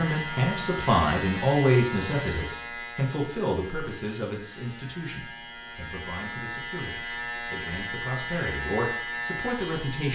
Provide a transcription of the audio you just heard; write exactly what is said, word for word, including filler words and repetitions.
government, half supplied and always necessitous, can fulfill the purposes of its institution, can provide for the security, advance the prosperity, or support the reputation